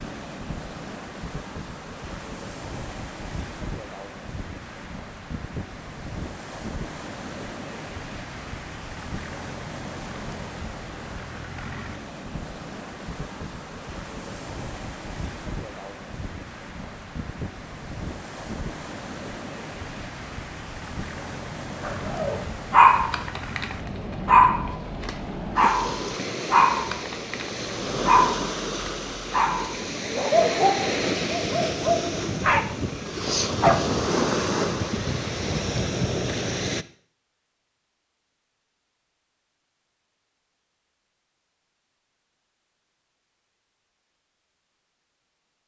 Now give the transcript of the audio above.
(no speech)